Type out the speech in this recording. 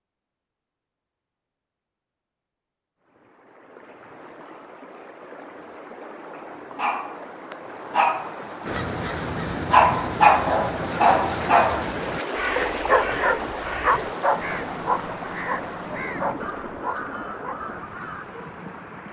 (no speech)